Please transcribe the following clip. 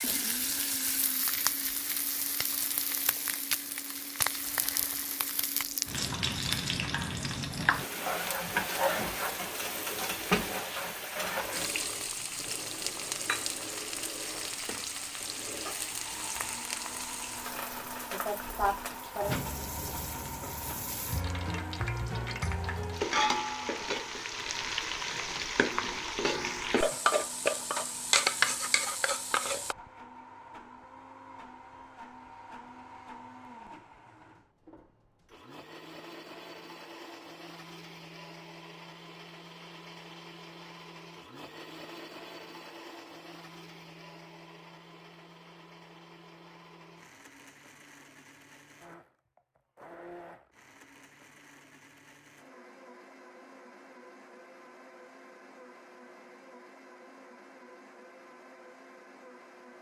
(no speech)